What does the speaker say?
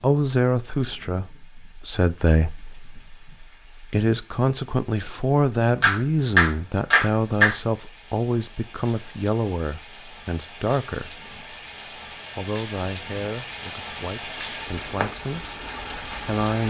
"O Zarathustra," said they, "it is consequently for that reason that thou thyself always becometh yellower and darker, although thy hair looketh white and flaxen. Can I